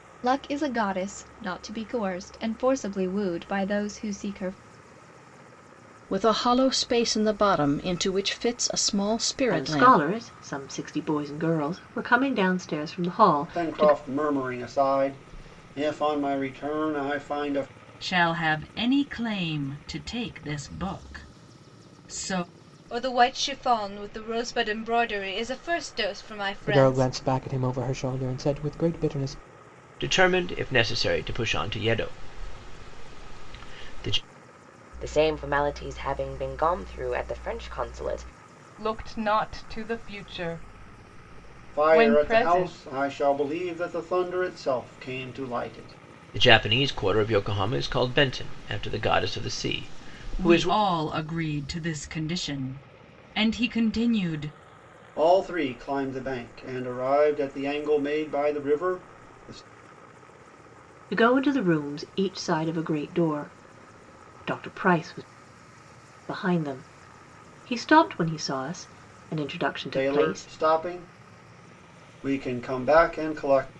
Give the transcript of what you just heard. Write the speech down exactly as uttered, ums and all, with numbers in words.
Luck is a goddess, not to be coerced and forcibly wooed by those who seek her. With a hollow space in the bottom into which fits a small spirit lamp. Scholars, some sixty boys and girls, were coming downstairs from the hall. Pencroft murmuring aside, "If on my return I find a shall have any claim to take this book, so..." Or the white chiffon with the rosebud embroidery is a first dose for my friends. The girl glanced back at him over her shoulder and said with great bitterness, determined, if necessary, to push on to Yedo. The, the same formalities having been gone through at the French consulate, looked not to the future. Fire when at present, the house, I shall believe that the thunder itself came to light it. The Japanese quarter of Yokohama is called Benten, after the goddess of the sea. Who we is all agreed to this condition, and he continued, all three climbed the bank and arrived at the angle made by the river. To go into the rooms each side of a great door. Doctor Price was behind them. He stopped when he saw us. An introduction took Taylor, place. Stopping. We can come back and collect.